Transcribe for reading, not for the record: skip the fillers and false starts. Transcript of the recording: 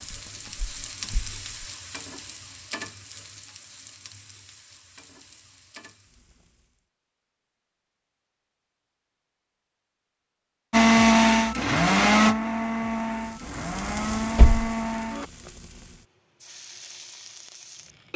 (no speech)